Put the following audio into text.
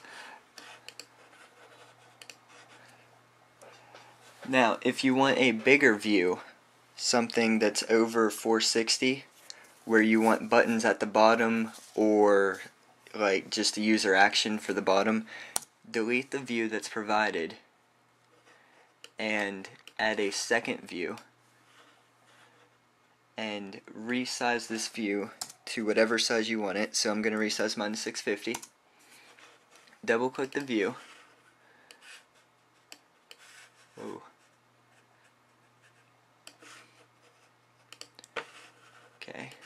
Now, if you want a bigger view, something that's over 460, where you want buttons at the bottom or like just a user action for the bottom, delete the view that's provided and add a second view and resize this view to whatever size you want it. So I'm going to resize mine to 650. Double click the view. Whoa. Okay.